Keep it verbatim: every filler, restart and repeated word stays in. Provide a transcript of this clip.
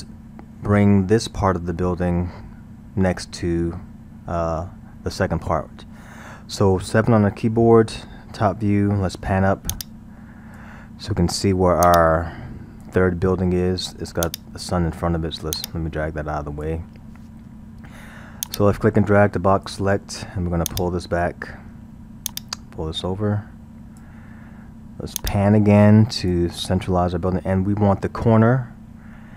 bring this part of the building next to uh, the second part. So seven on the keyboard, top view, let's pan up so we can see where our third building is. It's got the sun in front of it, so let's, let me drag that out of the way. So let's click and drag the box select, and we're going to pull this back, pull this over. Let's pan again to centralize our building, and we want the corner